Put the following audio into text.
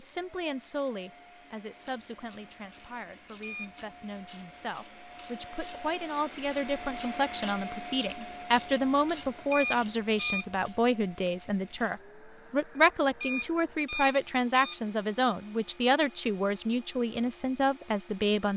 simply and solely, as it subsequently transpired for reasons best known to himself, which put quite an altogether different complexion on the proceedings, after the moment before his observations about boyhood days and the turf, recollecting 2 or 3 private transactions of his own, which the other 2 were as mutually innocent of as the babe